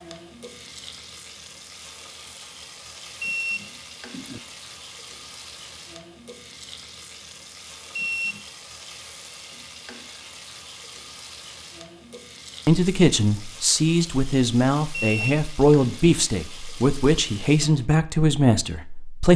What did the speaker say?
Into the kitchen, seized with his mouth a half-broiled beefsteak, with which he hastened back to his master.